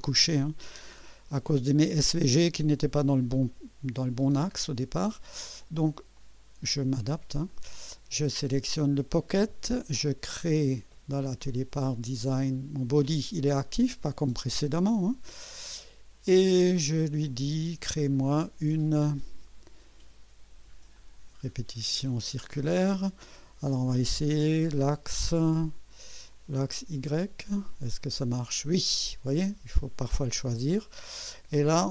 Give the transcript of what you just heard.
couché, hein, à cause de mes SVG qui n'étaient pas dans le bon axe au départ. Donc je m'adapte, hein. Je sélectionne le pocket, je crée dans l'atelier Part Design, mon body il est actif, pas comme précédemment, hein. Et je lui dis crée-moi une répétition circulaire. Alors on va essayer l'axe Y. Est-ce que ça marche? Oui, vous voyez, il faut parfois le choisir. Et là